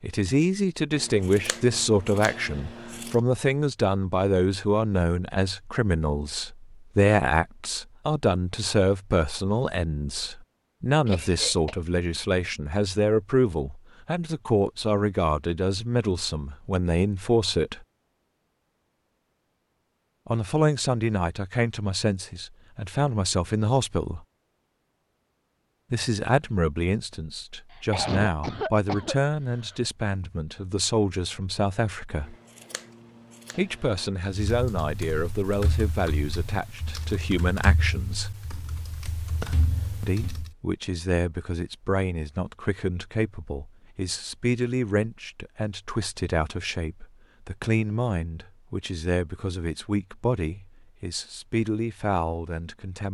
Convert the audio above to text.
It is easy to distinguish this sort of action from the things done by those who are known as criminals. Their acts are done to serve personal ends. None of this sort of legislation has their approval, and the courts are regarded as meddlesome when they enforce it. On the following Sunday night I came to my senses and found myself in the hospital. This is admirably instanced just now by the return and disbandment of the soldiers from South Africa. Each person has his own idea of the relative values attached to human actions. Indeed, which is there because its brain is not quick and capable, is speedily wrenched and twisted out of shape. The clean mind, which is there because of its weak body, is speedily fouled and contaminated.